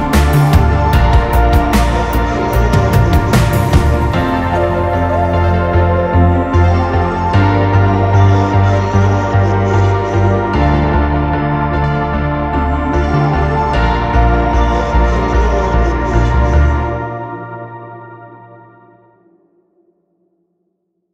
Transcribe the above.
(no speech)